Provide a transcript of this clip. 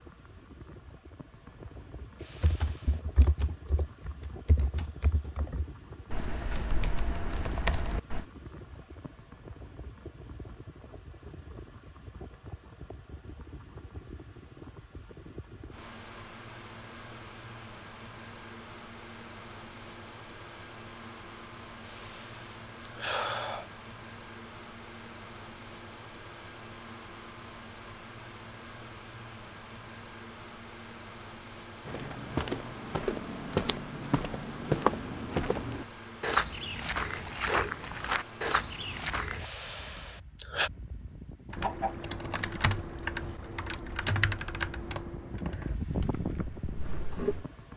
(no speech)